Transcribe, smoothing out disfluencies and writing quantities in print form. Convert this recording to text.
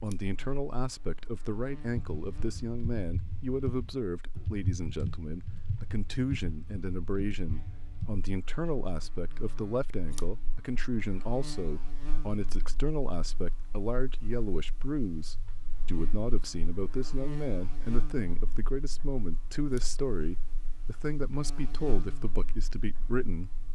On the internal aspect of the right ankle of this young man, you would have observed, ladies and gentlemen, a contusion and an abrasion. On the internal aspect of the left ankle, a contusion also. On its external aspect, a large yellowish bruise. You would not have seen about this young man, and the thing of the greatest moment to this story, the thing that must be told if the book is to be written,